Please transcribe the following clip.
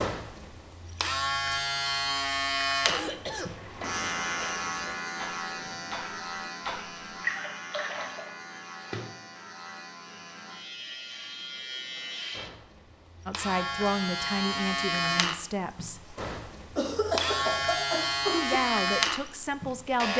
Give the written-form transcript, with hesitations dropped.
Outside, throwing the tiny anteroom in the steps. Gal, that took Semple's gal